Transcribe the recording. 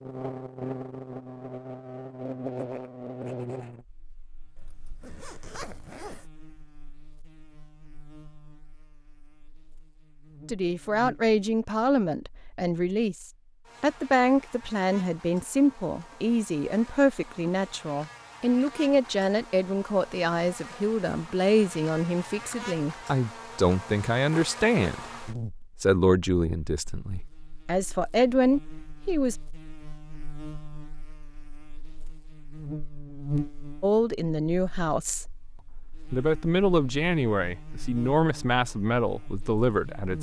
For outraging Parliament and released. At the bank, the plan had been simple, easy, and perfectly natural. In looking at Janet, Edwin caught the eyes of Hilda blazing on him fixedly. "I don't think I understand," said Lord Julian distantly. As for Edwin, he was old in the new house. At about the middle of January, this enormous mass of metal was delivered at its